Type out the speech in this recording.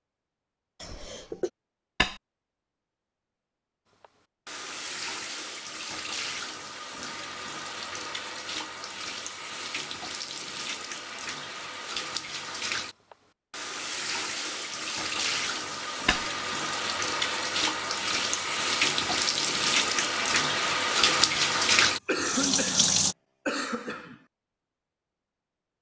(no speech)